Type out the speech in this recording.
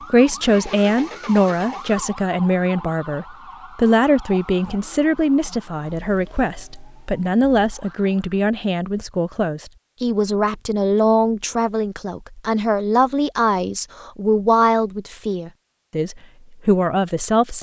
Grace chose Anne, Nora, Jessica, and Marion Barber, the latter three being considerably mystified at her request, but nonetheless agreeing to be on hand when school closed. He was wrapped in a long traveling cloak, and her lovely eyes were wild with fear. Who are of the self